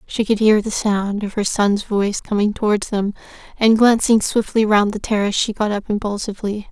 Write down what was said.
She could hear the sound of her son's voice coming towards them, and glancing swiftly round the terrace, she got up impulsively.